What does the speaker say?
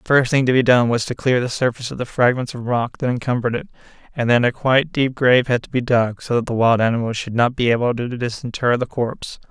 First thing to be done was to clear the surface of the fragments of rock that encumbered it, and then a quite deep grave had to be dug so that the wild animals should not be able to disinter the corpse.